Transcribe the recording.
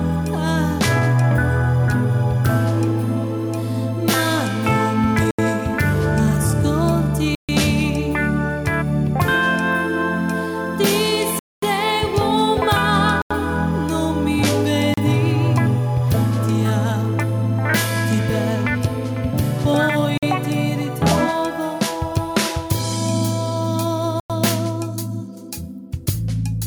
(no speech)